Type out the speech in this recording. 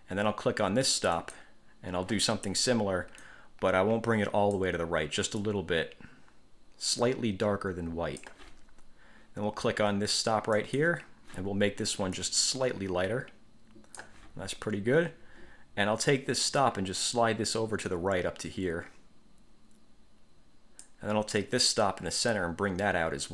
and then I'll click on this stop and I'll do something similar, but I won't bring it all the way to the right, just a little bit, slightly darker than white. Then we'll click on this stop right here and we'll make this one just slightly lighter. That's pretty good. And I'll take this stop and just slide this over to the right up to here. And then I'll take this stop in the center and bring that out as well.